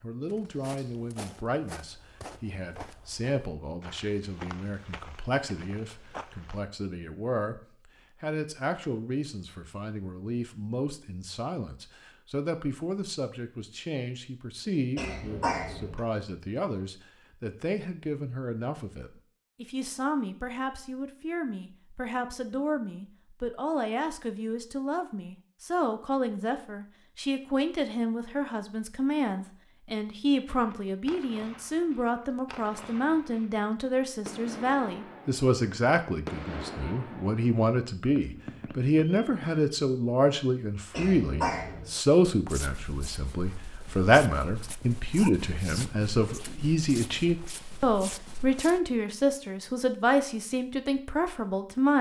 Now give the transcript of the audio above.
A little dry New England brightness. He had sampled all the shades of the American complexity, if complexity it were, had its actual reasons for finding relief most in silence, so that before the subject was changed, he perceived, with surprise at the others, that they had given her enough of it. If you saw me, perhaps you would fear me, perhaps adore me, but all I ask of you is to love me. So, calling Zephyr, she acquainted him with her husband's commands, and he, promptly obedient, soon brought them across the mountain down to their sister's valley. This was exactly, goodness knew, what he wanted to be, but he had never had it so largely and freely, so supernaturally simply, for that matter, imputed to him as of easy achievement. So, return to your sisters, whose advice you seem to think preferable to mine.